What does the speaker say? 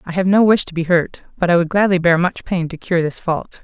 I have no wish to be hurt, but I would gladly bear much pain to cure this fault.